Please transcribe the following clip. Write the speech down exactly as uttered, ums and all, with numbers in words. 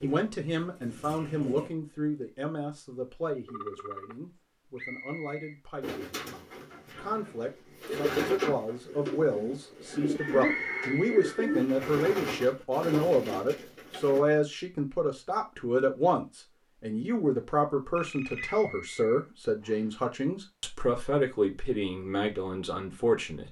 He went to him and found him looking through the M S of the play he was writing with an unlighted pipe in his mouth. Conflict, such as it was, of wills ceased abruptly, and we was thinking that her ladyship ought to know about it so as she can put a stop to it at once. And you were the proper person to tell her, sir, said James Hutchings, prophetically pitying Magdalen's unfortunate.